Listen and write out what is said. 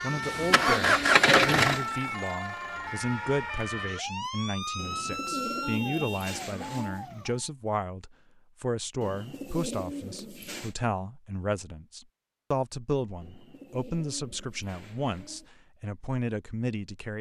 One of the old bridges, 300 feet long, was in good preservation in 1906, being utilized by the owner, Joseph Wild, for a store, post office, hotel, and residence. Resolved to build one, opened the subscription at once, and appointed a committee to carry